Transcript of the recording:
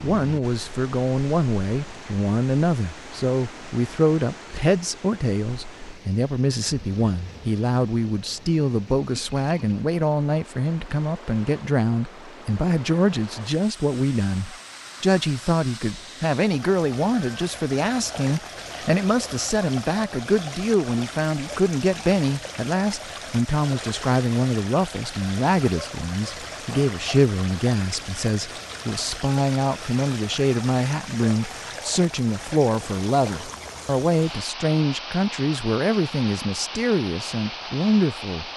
One was for going one way, one another. So we throwed up heads or tails, and the Upper Mississippi won. He allowed we would steal the bogus swag and wait all night for him to come up and get drowned. And by George, it's just what we done. Judge, he thought he could have any girl he wanted just for the asking, and it must have set him back a good deal when he found he couldn't get Benny. At last, when Tom was describing one of the roughest and raggedest ones, he gave a shiver and a gasp and says he was spying out from under the shade of my hat brim, searching the floor for leather. Our way to strange countries where everything is mysterious and wonderful,